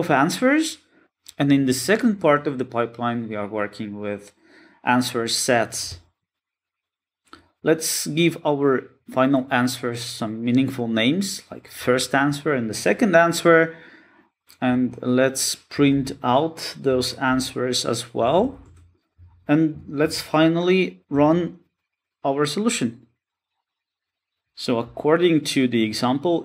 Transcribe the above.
of answers. And in the second part of the pipeline, we are working with answer sets. Let's give our final answers some meaningful names, like first answer and the second answer. And let's print out those answers as well. And let's finally run our solution. So according to the example,